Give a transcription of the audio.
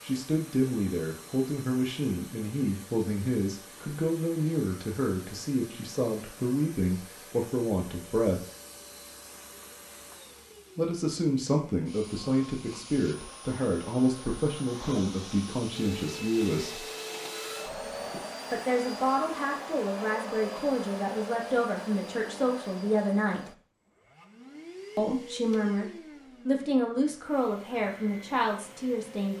She stood dimly there, holding her machine, and he, holding his, could go no nearer to her to see if she sobbed for weeping or for want of breath. Let us assume something of the scientific spirit, the hard, almost professional tone of the conscientious realist. But there's a bottle half full of raspberry cordial that was left over from the church social the other night. Oh, she murmured, lifting a loose curl of hair from the child's tear-stained